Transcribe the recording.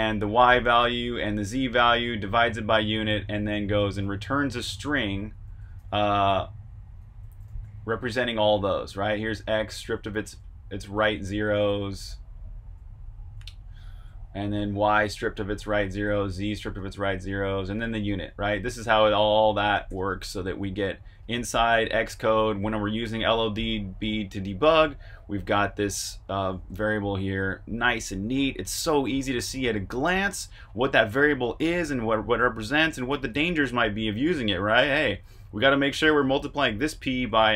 and the y value and the z value, divides it by unit, and then goes and returns a string representing all those, right? Here's x stripped of its right zeros, and then y stripped of its right zeros, z stripped of its right zeros, and then the unit, right? This is how all that works, so that we get inside Xcode, when we're using LODB to debug, we've got this variable here, nice and neat. It's so easy to see at a glance what that variable is and what it represents and what the dangers might be of using it, right? Hey, we got to make sure we're multiplying this p by